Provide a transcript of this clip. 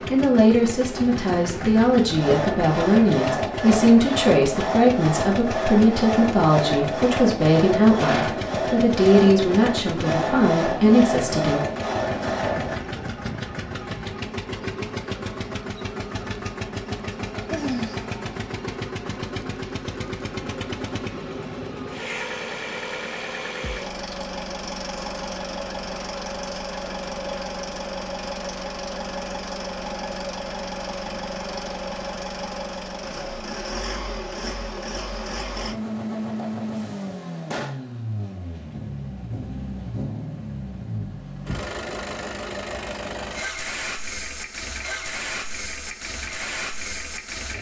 In the later systematized theology of the Babylonians, we seem to trace the fragments of a primitive mythology which was vague in outline, where the deities were not simply defined and existed in.